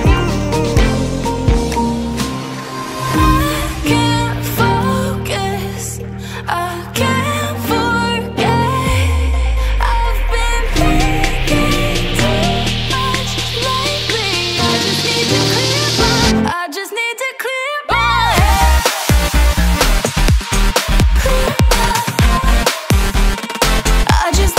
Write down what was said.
(no speech)